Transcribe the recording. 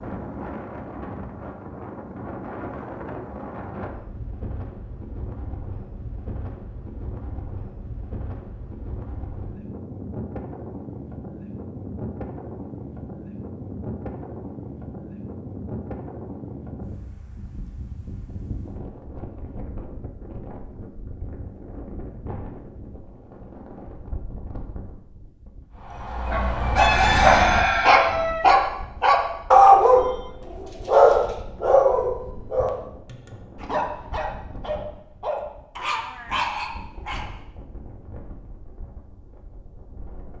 (no speech)